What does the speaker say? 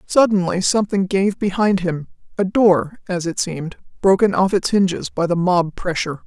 Suddenly something gave behind him, a door, as it seemed, broken off its hinges by the mob pressure.